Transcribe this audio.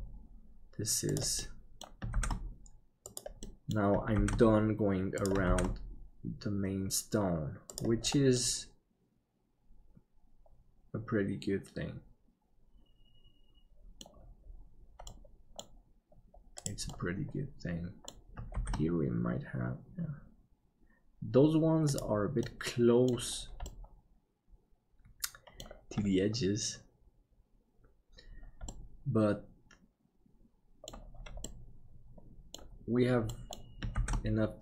This is, now I'm done going around the main stone, which is a pretty good thing. It's a pretty good thing. Here we might have, yeah. Those ones are a bit close to the edges, but we have enough